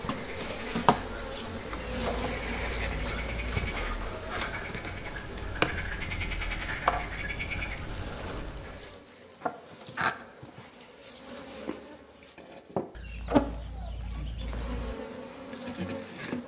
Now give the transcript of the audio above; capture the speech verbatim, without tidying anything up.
(no speech)